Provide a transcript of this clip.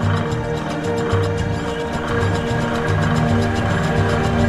(no speech)